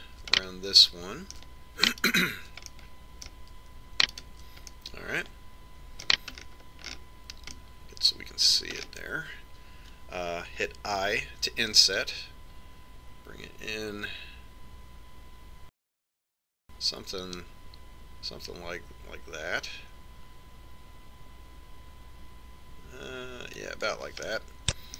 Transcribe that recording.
around this one. Alright. So we can see it there. Hit I to inset. Bring it in. Something like that. Yeah, about like that.